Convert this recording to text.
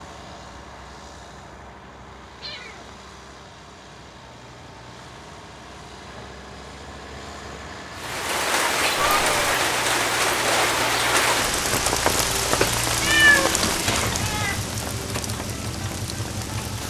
(no speech)